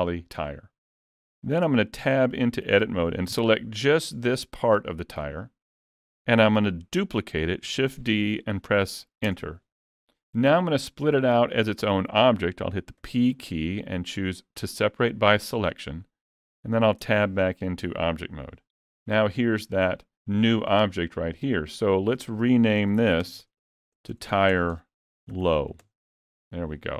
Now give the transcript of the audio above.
Holley tire. Then I'm going to tab into edit mode and select just this part of the tire. And I'm going to duplicate it, Shift D, and press Enter. Now I'm going to split it out as its own object. I'll hit the P key and choose to separate by selection. And then I'll tab back into object mode. Now here's that new object right here. So let's rename this to tire low. There we go.